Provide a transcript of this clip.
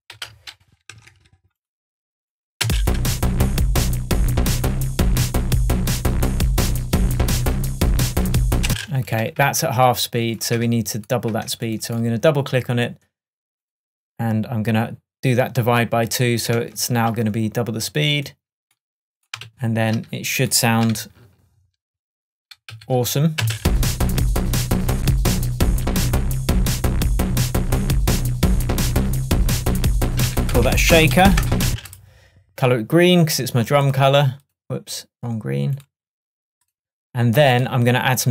Okay, that's at half speed, so we need to double that speed. So I'm going to double click on it and I'm going to do that divide by 2. So it's now going to be double the speed, and then it should sound awesome. Call that shaker. Color it green because it's my drum color. Whoops, wrong green. And then I'm going to add some